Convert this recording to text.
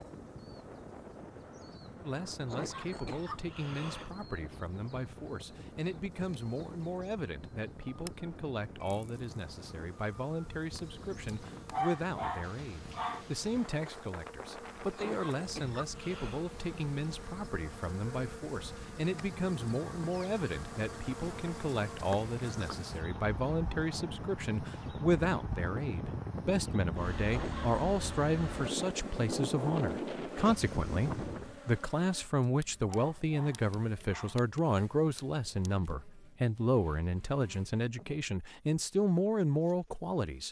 less and less capable of taking men's property from them by force, and it becomes more and more evident that people can collect all that is necessary by voluntary subscription without their aid. The same tax collectors, but they are less and less capable of taking men's property from them by force, and it becomes more and more evident that people can collect all that is necessary by voluntary subscription without their aid. Best men of our day are all striving for such places of honor. Consequently, the class from which the wealthy and the government officials are drawn grows less in number, and lower in intelligence and education, and still more in moral qualities.